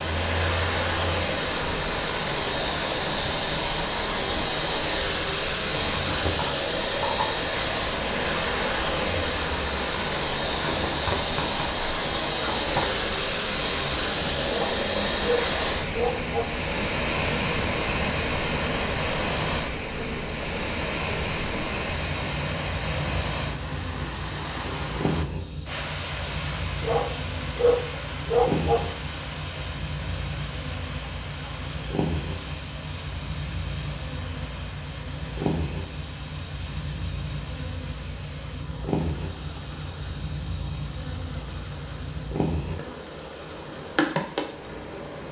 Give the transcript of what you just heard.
(no speech)